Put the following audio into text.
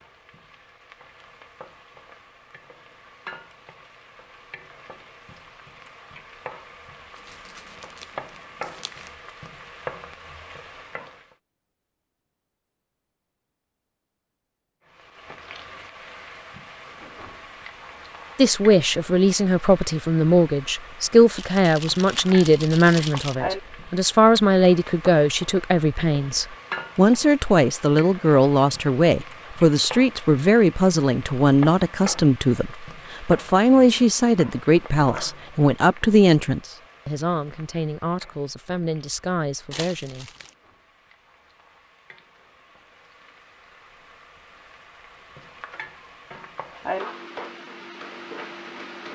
This wish of releasing her property from the mortgage, skillful care was much needed in the management of it, and as far as my lady could go, she took every pains. Once or twice the little girl lost her way, for the streets were very puzzling to one not accustomed to them. But finally she sighted the great palace and went up to the entrance. His arm containing articles of feminine disguise for Virginie.